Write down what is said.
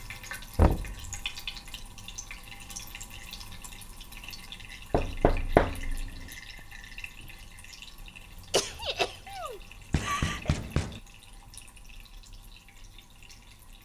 (no speech)